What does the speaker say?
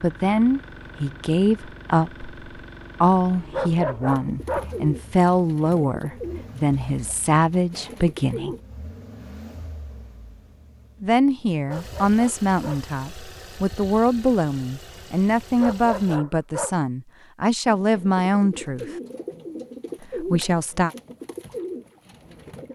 But then he gave up all he had won and fell lower than his savage beginning. Then here, on this mountaintop, with the world below me and nothing above me but the sun, I shall live my own truth. We shall stop.